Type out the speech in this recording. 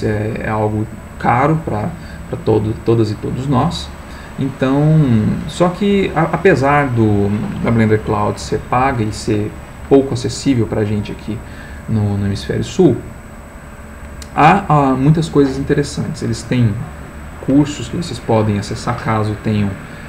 é algo caro para todas e todos nós. Então, só que apesar da Blender Cloud ser paga e ser pouco acessível para a gente aqui no Hemisfério Sul, há muitas coisas interessantes. Eles têm cursos que vocês podem acessar caso tenham